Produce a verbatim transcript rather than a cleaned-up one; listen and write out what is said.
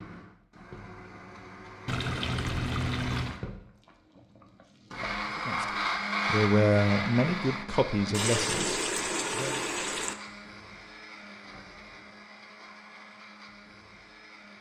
There were many good copies of lessons.